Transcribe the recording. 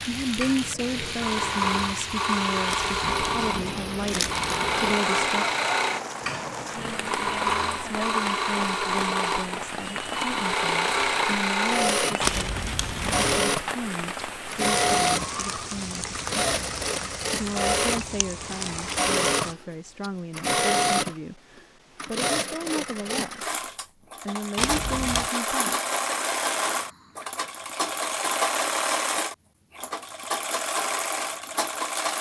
It had been so close and the man speaking words which would probably have lighted to their destruction. Smoldering flames within their breasts that had frightened them, and the man was whispered as they returned to his body to the pain of his destruction. Well, I can't say your kindness showed itself very strongly in our first interview, but it was there nevertheless, and the lady still met me back.